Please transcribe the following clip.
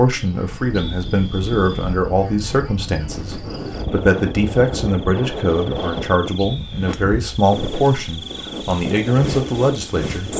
portion of freedom has been preserved under all these circumstances, but that the defects in the British Code are chargeable in a very small proportion on the ignorance of the legislature